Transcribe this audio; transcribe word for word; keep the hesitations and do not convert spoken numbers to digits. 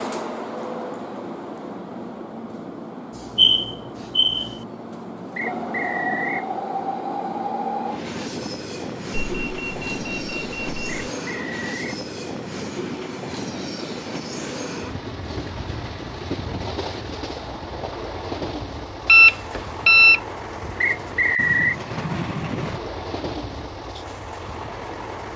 (no speech)